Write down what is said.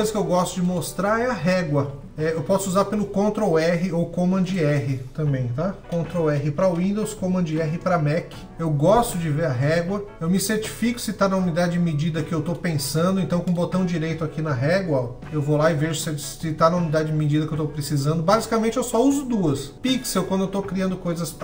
coisa que eu gosto de mostrar é a régua. Eu posso usar pelo Ctrl R ou Command R também, tá? Ctrl R para Windows, Command R para Mac. Eu gosto de ver a régua. Eu me certifico se está na unidade de medida que eu estou pensando. Então, com o botão direito aqui na régua, ó, eu vou lá e vejo se está na unidade de medida que eu estou precisando. Basicamente, eu só uso duas. Pixel, quando eu estou criando coisas